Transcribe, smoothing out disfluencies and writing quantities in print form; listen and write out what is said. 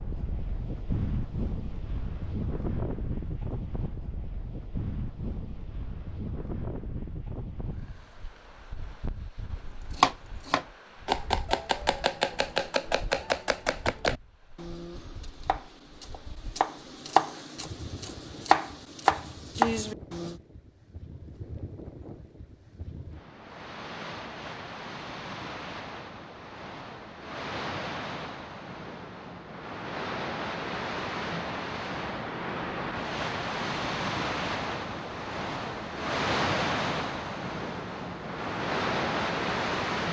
Please.